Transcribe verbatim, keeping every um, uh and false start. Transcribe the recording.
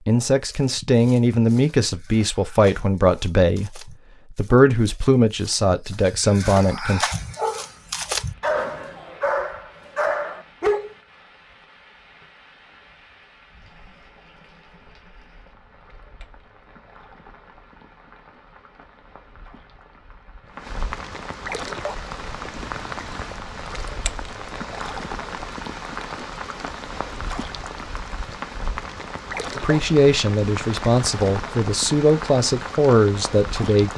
Insects can sting, and even the meekest of beasts will fight when brought to bay. The bird whose plumage is sought to deck some bonnet can... appreciation that is responsible for the pseudo-classic horrors that today